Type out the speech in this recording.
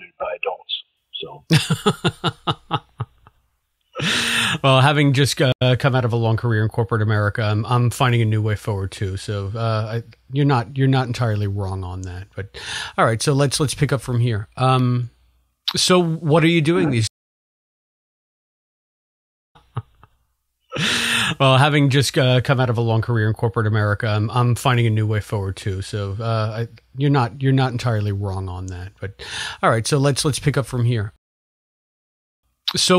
by adults. So, well, having just come out of a long career in corporate America, I'm finding a new way forward too. So you're not entirely wrong on that. But all right, so let's pick up from here. So what are you doing these? Well, having just come out of a long career in corporate America, I'm finding a new way forward too. So you're not entirely wrong on that. But all right, so let's pick up from here. So